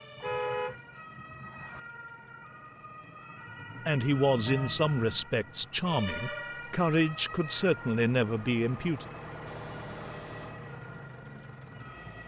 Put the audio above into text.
And he was in some respects charming. Courage could certainly never be imputed.